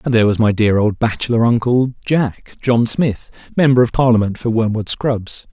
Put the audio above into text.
And there was my dear old bachelor uncle Jack, John Smith, Member of Parliament for Wormwood Scrubs.